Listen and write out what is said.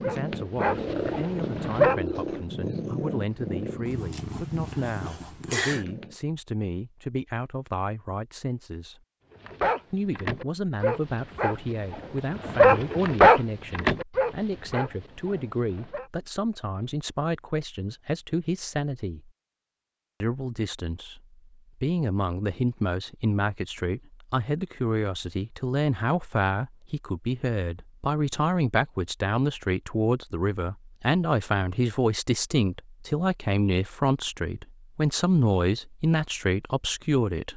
His answer was, "At any other time, friend Hopkinson, I would lend to thee freely, but not now, for thee seems to me to be out of thy right senses." Newbigin was a man of about 48, without family or near connections, and eccentric to a degree that sometimes inspired questions as to his sanity. At a considerable distance, being among the hindmost in Market Street, I had the curiosity to learn how far he could be heard, by retiring backwards down the street towards the river, and I found his voice distinct till I came near Front Street, when some noise in that street obscured it.